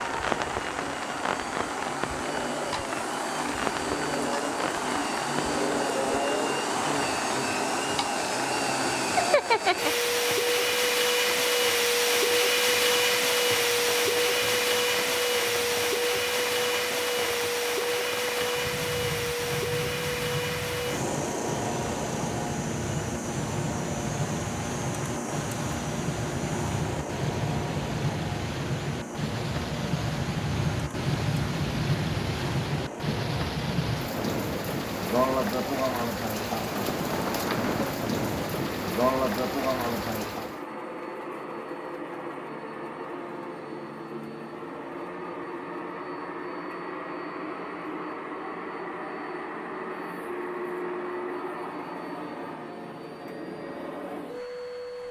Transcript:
(no speech)